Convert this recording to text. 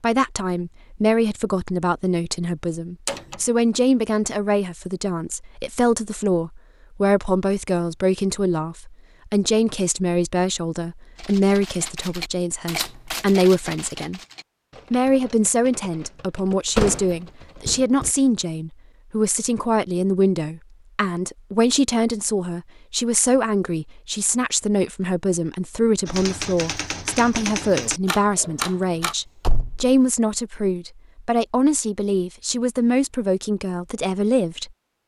By that time, Mary had forgotten about the note in her bosom, so when Jane began to array her for the dance, it fell to the floor, whereupon both girls broke into a laugh, and Jane kissed Mary's bare shoulder, and Mary kissed the top of Jane's head, and they were friends again. Mary had been so intent upon what she was doing that she had not seen Jane, who was sitting quietly in the window, and, when she turned and saw her, she was so angry she snatched the note from her bosom and threw it upon the floor, stamping her foot in embarrassment and rage. Jane was not a prude, but I honestly believe she was the most provoking girl that ever lived.